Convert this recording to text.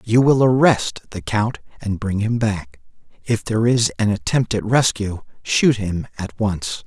You will arrest the Count and bring him back. If there is an attempt at rescue, shoot him at once.